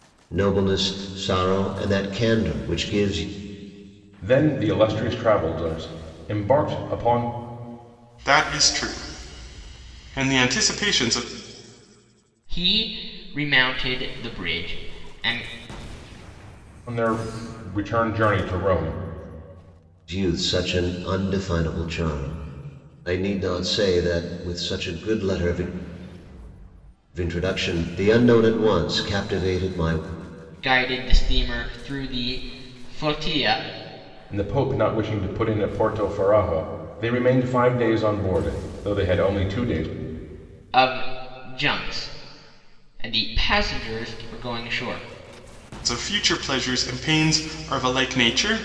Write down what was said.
nobleness, sorrow, and that candor which gives you. Then the illustrious travelers embarked upon... That is true. And the anticipations of... He remounted the bridge and... On their return journey to Rome. Youth such an undefinable charm. I need not say that with such a good letter of introduction, the unknown at once captivated my... Guided the steamer through the flotilla. And the Pope not wishing to put in at Porto Ferrajo, they remained 5 days on board, though they had only 2 days of junks, and the passengers were going ashore. So future pleasures and pains are of a like nature,